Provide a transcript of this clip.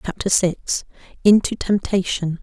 Chapter 6. Into Temptation.